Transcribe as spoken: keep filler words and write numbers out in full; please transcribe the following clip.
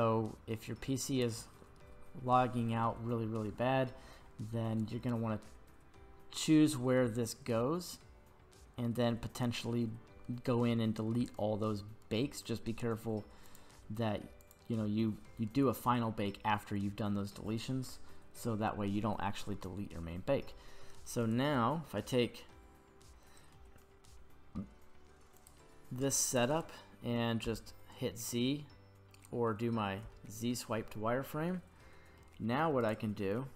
So if your P C is logging out really, really bad, then you're going to want to choose where this goes and then potentially go in and delete all those bakes. Just be careful that you know you you do a final bake after you've done those deletions, so that way you don't actually delete your main bake. So now if I take this setup and just hit Z or do my Z swipe to wireframe, now what I can do